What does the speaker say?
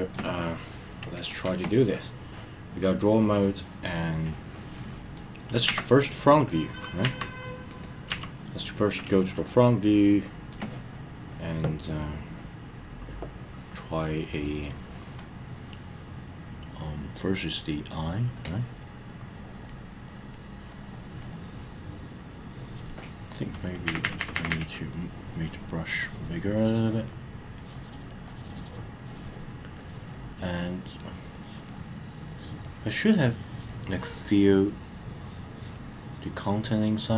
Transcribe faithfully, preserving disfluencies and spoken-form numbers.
Uh, let's try to do this. We got draw mode, and let's first front view. Right? Let's first go to the front view and uh, try a um, first is the eye, right? I think maybe I need to make the brush bigger a little bit. And I should have like feel the content inside.